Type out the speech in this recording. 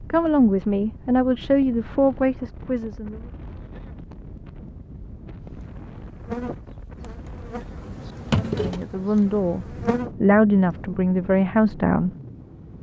Come along with me, and I will show you the 4 greatest quizzes in the world. At the front door, loud enough to bring the very house down.